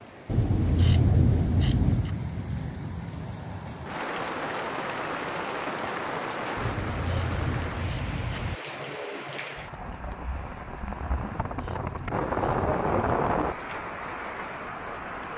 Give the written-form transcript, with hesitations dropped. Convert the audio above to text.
(no speech)